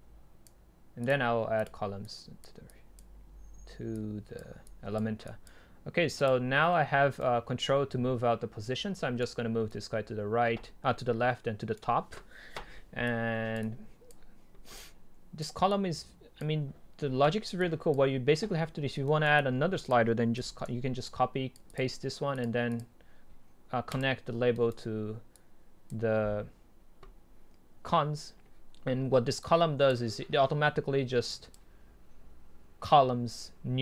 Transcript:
And then I will add columns to the Elementor. Okay, so now I have control to move out the position. So I'm just going to move this guy to the right, to the left, and to the top. And this column is, I mean, the logic is really cool. What you basically have to do, if you want to add another slider, then you can just copy paste this one and then connect the label to the cons. And what this column does is it automatically just columns new